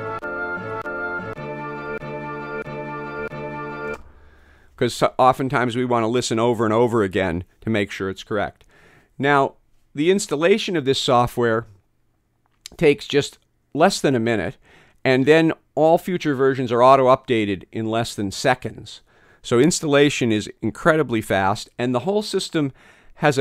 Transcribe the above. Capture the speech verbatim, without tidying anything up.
Because oftentimes we want to listen over and over again to make sure it's correct. Now, the installation of this software takes just less than a minute, and then all future versions are auto-updated in less than seconds. So installation is incredibly fast, and the whole system has